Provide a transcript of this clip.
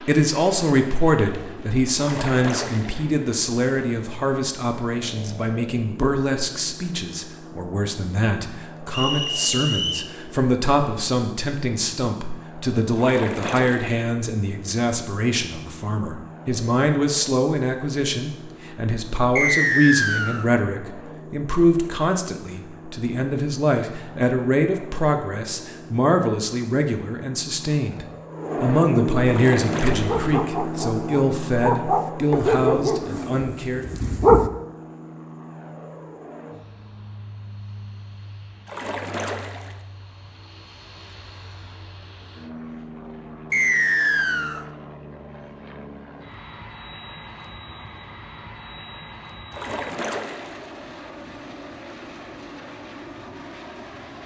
It is also reported that he sometimes impeded the celerity of harvest operations by making burlesque speeches, or worse than that, comic sermons, from the top of some tempting stump, to the delight of the hired hands and the exasperation of the farmer. His mind was slow in acquisition, and his powers of reasoning and rhetoric improved constantly to the end of his life at a rate of progress marvelously regular and sustained. Among the pioneers of Pigeon Creek, so ill-fed, ill-housed, and uncared